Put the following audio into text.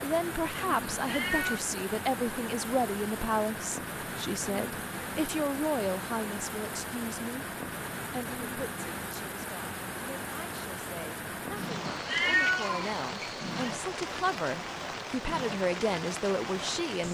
Then perhaps I had better see that everything is ready in the palace, she said, if your royal highness will excuse me. And when Bitsy, she was gone, then I shall say, nothing much, I'm a Coronel. I'm such a clever. He patted her again as though it were she and